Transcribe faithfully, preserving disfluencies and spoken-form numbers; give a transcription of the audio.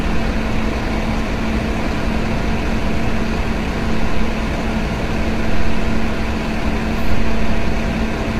(no speech)